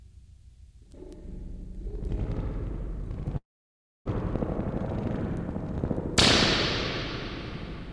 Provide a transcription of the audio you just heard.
(no speech)